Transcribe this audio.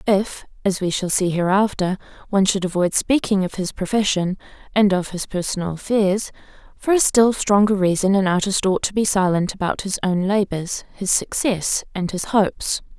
If, as we shall see hereafter, one should avoid speaking of his profession and of his personal affairs, for a still stronger reason an artist ought to be silent about his own labours, his success, and his hopes.